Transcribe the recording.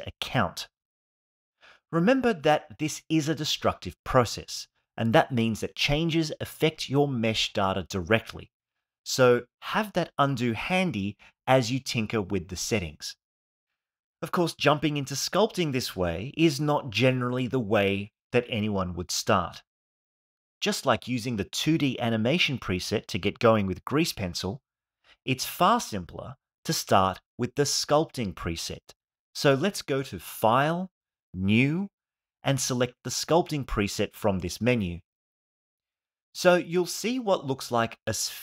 account. Remember that this is a destructive process, and that means that changes affect your mesh data directly. So have that undo handy as you tinker with the settings. Of course, jumping into sculpting this way is not generally the way that anyone would start. Just like using the 2D animation preset to get going with Grease Pencil, it's far simpler to start with the sculpting preset. So let's go to File, New, and select the sculpting preset from this menu. So you'll see what looks like a